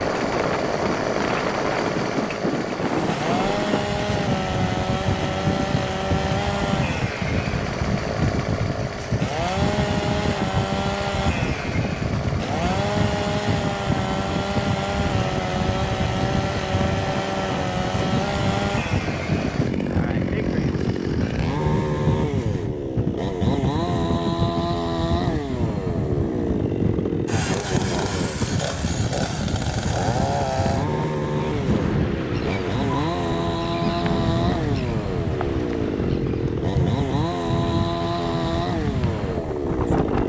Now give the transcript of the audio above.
(no speech)